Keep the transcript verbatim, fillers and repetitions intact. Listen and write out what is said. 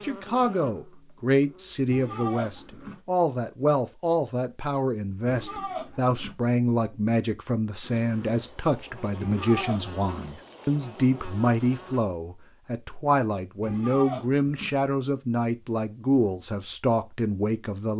Chicago, great city of the West, all that wealth, all that power invest, thou sprang like magic from the sand, as touched by the magician's wand. Deep mighty flow, at twilight when no grim shadows of night like ghouls have stalked in wake of the